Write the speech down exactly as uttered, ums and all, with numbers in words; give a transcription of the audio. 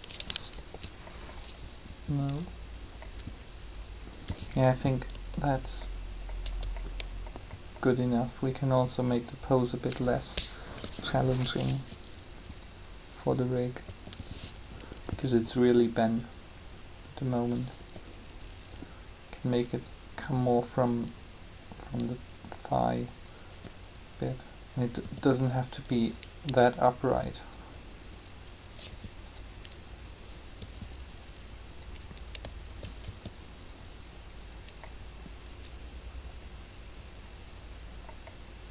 No. Yeah, I think that's good enough. We can also make the pose a bit less challenging for the rig, because it's really bent at the moment. Can make it come more from from the thigh bit, and it doesn't have to be that upright.